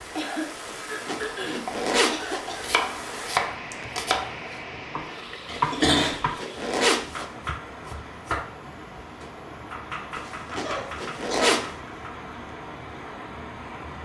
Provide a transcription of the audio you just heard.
(no speech)